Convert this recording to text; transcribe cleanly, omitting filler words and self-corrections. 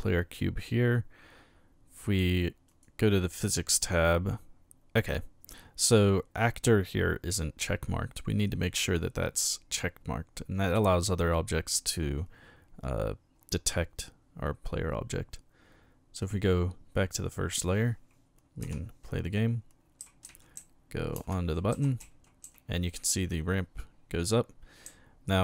play our cube here. If we go to the physics tab, okay, so actor here isn't checkmarked. We need to make sure that that's checkmarked, and that allows other objects to detect our player object. So if we go back to the first layer, we can play the game, go onto the button, and you can see the ramp goes up.